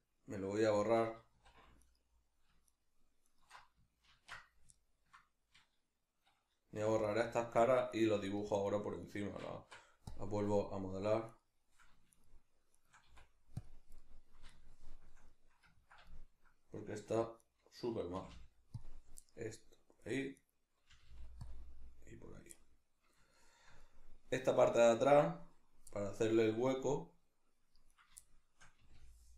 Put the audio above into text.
Me lo voy a borrar. Me borraré estas caras y los dibujo ahora por encima. Las vuelvo a modelar. Porque está súper mal. Esto por ahí. Y por ahí. Esta parte de atrás, para hacerle el hueco,